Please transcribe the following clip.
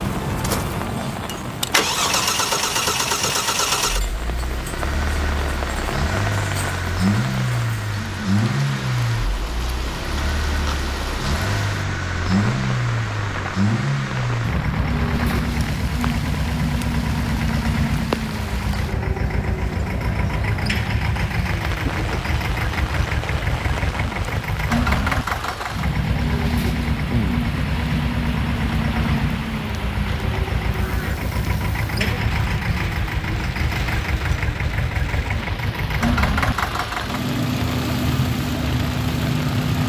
(no speech)